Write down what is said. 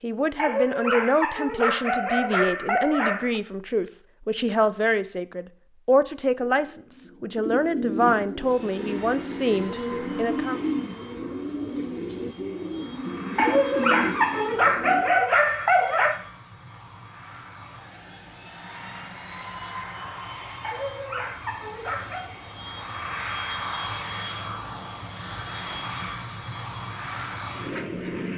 he would have been under no temptation to deviate in any degree from truth, which he held very sacred, or to take a license, which a learned divine told me he once seemed, in a